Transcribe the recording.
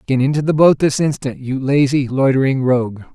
Get into the boat this instant, you lazy, loitering rogue.